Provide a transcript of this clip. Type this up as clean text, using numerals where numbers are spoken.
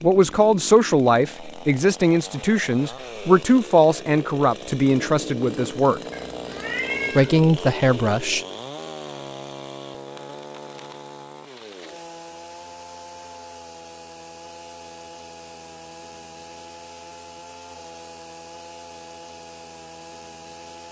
What was called social life, existing institutions, were too false and corrupt to be entrusted with this work. Breaking the hairbrush.